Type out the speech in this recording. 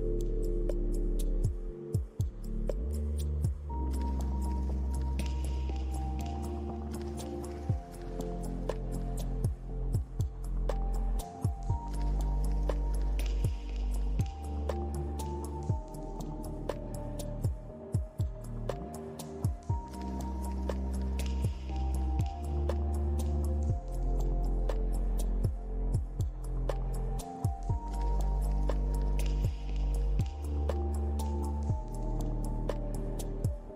(no speech)